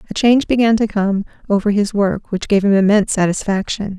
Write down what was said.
A change began to come over his work, which gave him immense satisfaction.